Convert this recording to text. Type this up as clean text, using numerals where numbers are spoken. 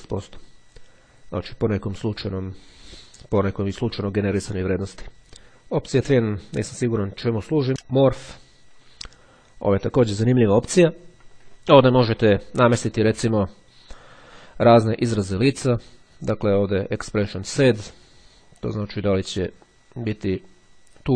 Znači po nekom slučajnom generisanoj vrednosti. Opcija 3, nisam siguran čemu služi. Morph. Ovo je također zanimljiva opcija. Ovdje možete namestiti recimo razne izraze lica. Dakle ovdje expression said. To znači da li će biti tu